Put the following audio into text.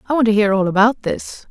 I want to hear all about this.